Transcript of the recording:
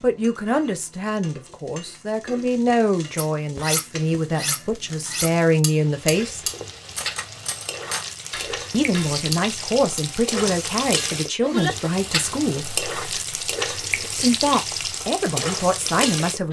But you can understand, of course, there can be no joy in life for me with that butcher staring me in the face. Even bought a nice horse and pretty willow carriage for the children to ride to school. In fact, everybody thought Simon must have